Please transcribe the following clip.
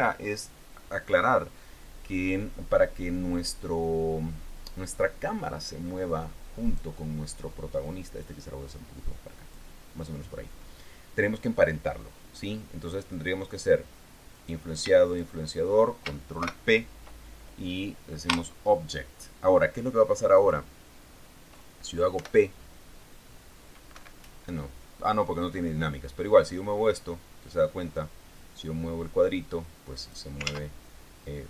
es aclarar que para que nuestra cámara se mueva junto con nuestro protagonista, que se lo voy a hacer un poquito más para acá, más o menos por ahí, tenemos que emparentarlo, ¿sí? Entonces tendríamos que hacer influenciado, influenciador, control P y decimos object. Ahora, ¿qué es lo que va a pasar ahora? Si yo hago P, no, porque no tiene dinámicas, pero igual, si yo muevo esto, se da cuenta, si yo muevo el cuadrito, pues se mueve